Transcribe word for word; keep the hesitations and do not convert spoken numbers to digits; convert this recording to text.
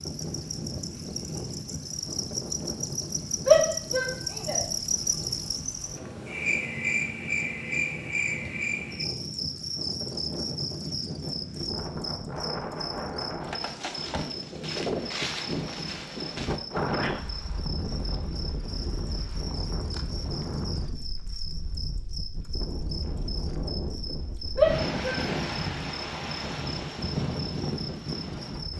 (no speech)